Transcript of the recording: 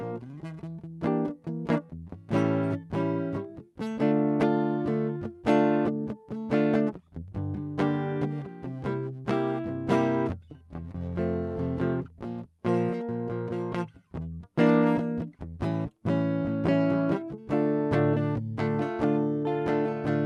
(no speech)